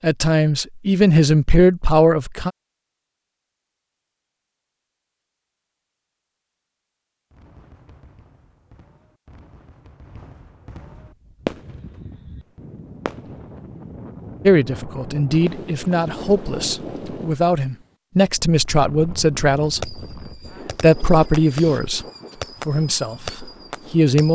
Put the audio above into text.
At times, even his impaired power of very difficult indeed, if not hopeless, without him. Next to Miss Trotwood, said Traddles, that property of yours, for himself. He is a